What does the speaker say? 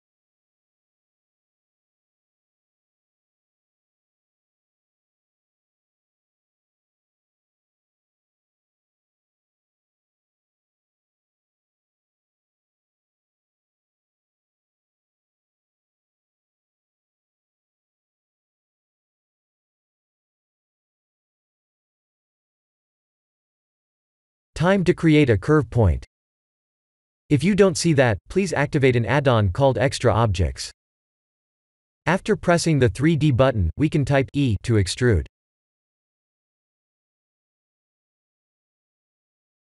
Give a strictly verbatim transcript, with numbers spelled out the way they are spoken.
Time to create a curve point. If you don't see that, please activate an add-on called Extra Objects. After pressing the three D button, we can type E to extrude.